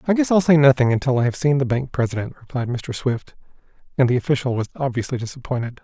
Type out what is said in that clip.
"I guess I'll say nothing until I have seen the bank president," replied Mr. Swift, and the official was obviously disappointed.